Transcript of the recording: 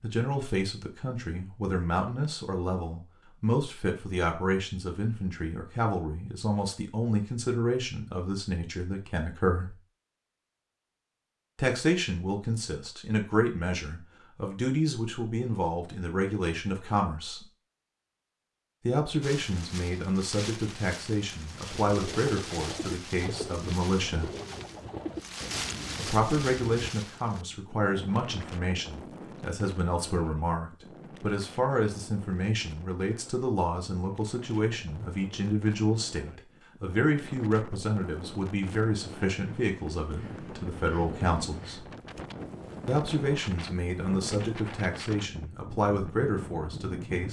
The general face of the country, whether mountainous or level, most fit for the operations of infantry or cavalry, is almost the only consideration of this nature that can occur. Taxation will consist, in a great measure, of duties which will be involved in the regulation of commerce. The observations made on the subject of taxation apply with greater force to the case of the militia. A proper regulation of commerce requires much information, as has been elsewhere remarked, but as far as this information relates to the laws and local situation of each individual state, a very few representatives would be very sufficient vehicles of it to the federal councils. The observations made on the subject of taxation apply with greater force to the case